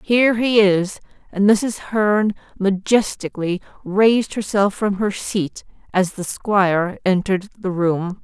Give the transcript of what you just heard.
Here he is, and Mrs. Hearn majestically raised herself from her seat as the squire entered the room.